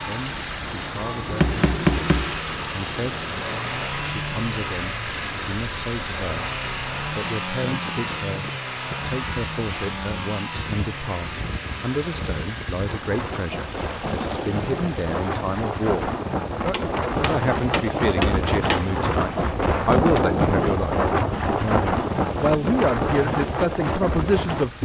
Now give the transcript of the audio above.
Then before the bird and said, she comes again, you must say to her, that your parents bid her take her forfeit at once and depart. Under the stone lies a great treasure that has been hidden there in time of war. But I happen to be feeling in a cheerful mood tonight. I will let you have your life. While we are here discussing propositions of